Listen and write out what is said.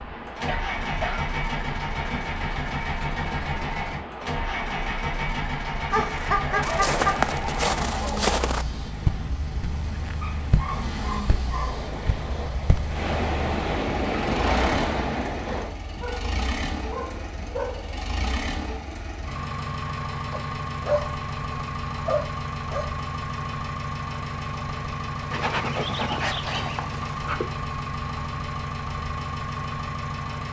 (no speech)